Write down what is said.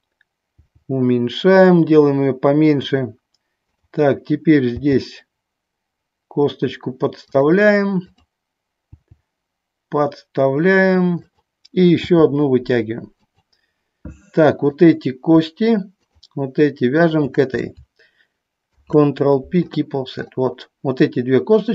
Уменьшаем, делаем ее поменьше. Так, теперь здесь косточку подставляем. Подставляем. И еще одну вытягиваем. Так, вот эти кости, вот эти вяжем к этой. Ctrl-P, Keep Offset. Вот эти две косточки.